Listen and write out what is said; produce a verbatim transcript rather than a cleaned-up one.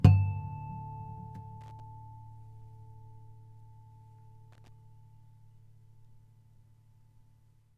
(no speech)